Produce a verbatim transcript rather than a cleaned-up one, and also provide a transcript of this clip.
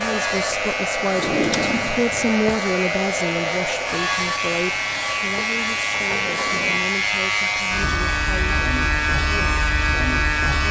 hands were spotless white. He poured some water in a basin and washed them carefully, rubbing his shoulders with a momentary comprehension of how wet they must be.